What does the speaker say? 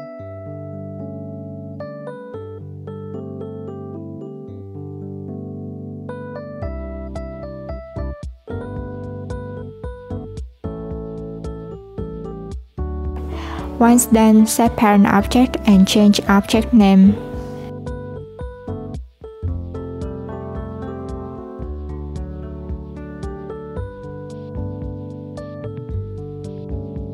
Once done, set parent object and change object name.